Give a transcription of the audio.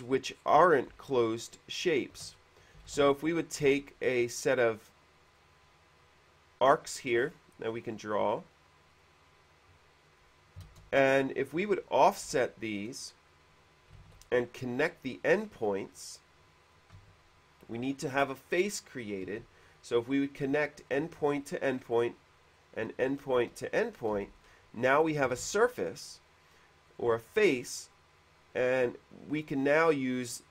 which aren't closed shapes. So if we would take a set of arcs here that we can draw, and if we would offset these and connect the endpoints, we need to have a face created. So if we would connect endpoint to endpoint and endpoint to endpoint, now we have a surface or a face, and we can now use